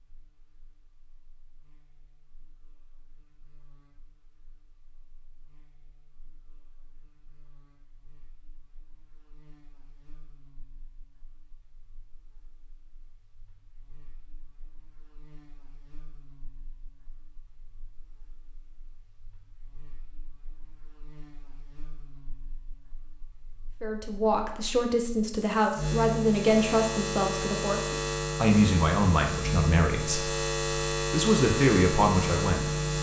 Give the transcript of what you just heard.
Preferred to walk the short distance to the house rather than again trust themselves to the horses. I am using my own language, not Marion's. This was the theory upon which I went.